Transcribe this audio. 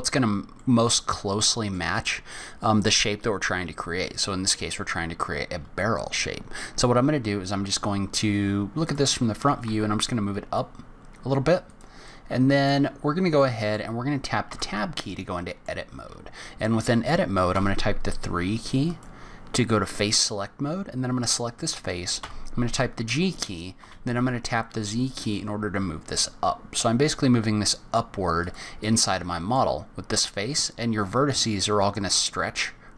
It's going to most closely match the shape that we're trying to create. So in this case, we're trying to create a barrel shape. So what I'm going to do is I'm just going to look at this from the front view, and I'm just going to move it up a little bit. And then we're going to go ahead and we're going to tap the tab key to go into edit mode. And within edit mode, I'm going to type the 3 key to go to face select mode, and then I'm going to select this face. I'm going to type the G key, then I'm going to tap the Z key in order to move this up. So I'm basically moving this upward inside of my model with this face, and your vertices are all going to stretch